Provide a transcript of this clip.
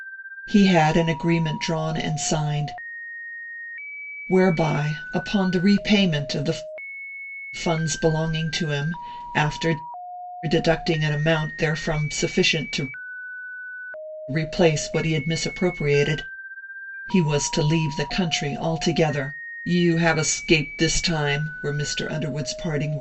He had an agreement drawn and signed, whereby, upon the repayment of the funds belonging to him, after deducting an amount therefrom sufficient to replace what he had misappropriated, he was to leave the country altogether. "You have escaped this time," were Mr. Underwood's parting